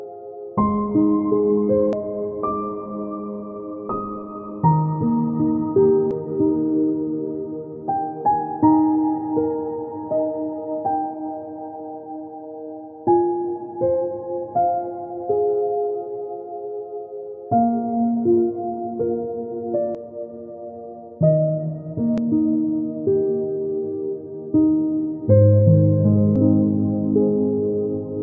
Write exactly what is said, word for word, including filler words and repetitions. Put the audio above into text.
(no speech)